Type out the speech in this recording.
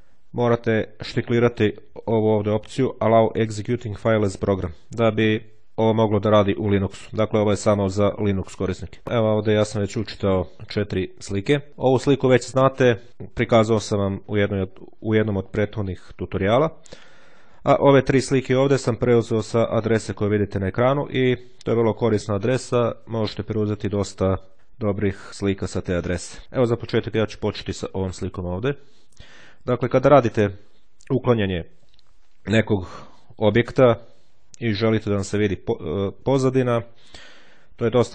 morate štiklirati ovu ovdje opciju Allow executing file as program, da bi ovo moglo da radi u Linuxu. Dakle, ovo je samo za Linux korisnike. Evo ovdje ja sam već učitao 4 slike. Ovu sliku već znate, prikazao sam vam u jednom od prethodnih tutoriala. A ove 3 slike ovdje sam preuzeo sa adrese koje vidite na ekranu i to je vrlo korisna adresa, možete preuzeti dosta dobrih slika sa te adrese. Evo za početak ja ću početi sa ovom slikom ovdje. Dakle, kada radite uklanjanje nekog objekta i želite da vam se vidi pozadina, to je dosta